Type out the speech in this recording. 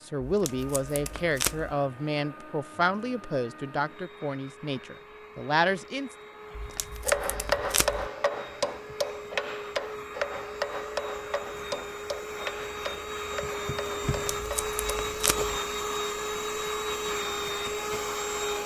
Sir Willoughby was a character of man profoundly opposed to Dr. Corney's nature. The latter's